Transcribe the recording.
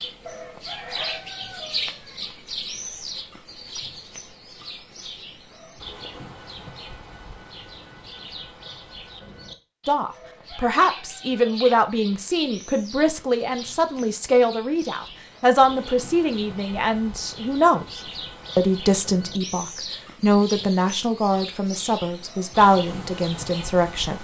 Off, perhaps even without being seen, could briskly and suddenly scale the redoubt, as on the preceding evening, and who knows? At a distant epoch, know that the National Guard from the suburbs was valiant against insurrection.